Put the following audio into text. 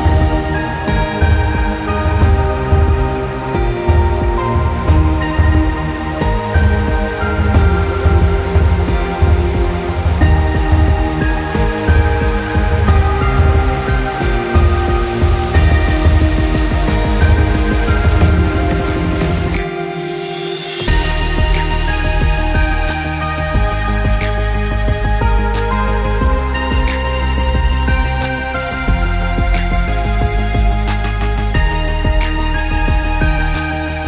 (no speech)